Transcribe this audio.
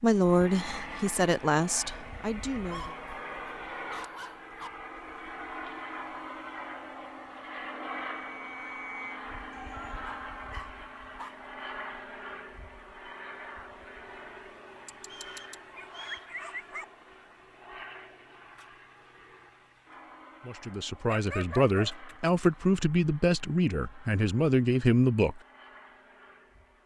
"My lord," he said at last, "I do know that." Much to the surprise of his brothers, Alfred proved to be the best reader, and his mother gave him the book.